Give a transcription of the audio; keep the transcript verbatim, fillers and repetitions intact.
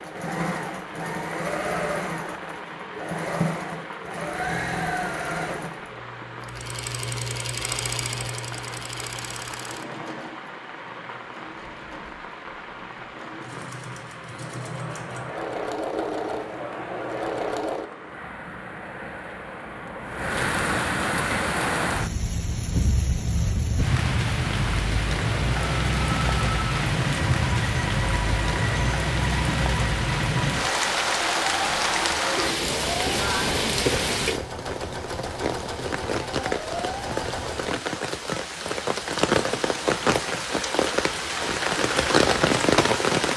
(no speech)